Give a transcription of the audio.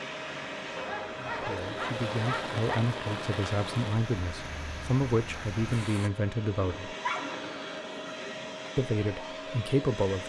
He began to tell anecdotes of his absent-mindedness, some of which have even been invented about him. Motivated, incapable of